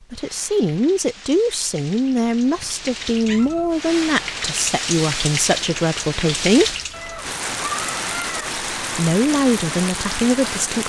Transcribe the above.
But it do seem there must have been more than that to set you up in such a dreadful taking. No louder than the tapping of a distant